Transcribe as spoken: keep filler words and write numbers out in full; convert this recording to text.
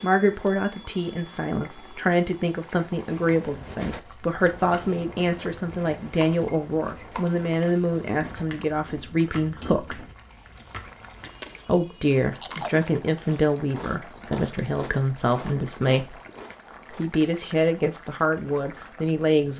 Margaret poured out the tea in silence, trying to think of something agreeable to say, but her thoughts made answer something like Daniel O'Rourke when the man in the moon asked him to get off his reaping hook. "Oh dear, drunken infidel weaver," said Mister Hill to himself in dismay. He beat his head against the hard wood, then he lay exhausted.